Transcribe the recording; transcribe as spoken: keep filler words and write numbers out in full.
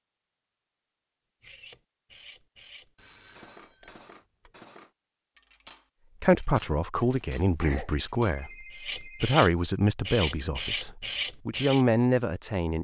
Count Pateroff called again in Bloomsbury Square, but Harry was at Mister Beilby's office, which young men never attain in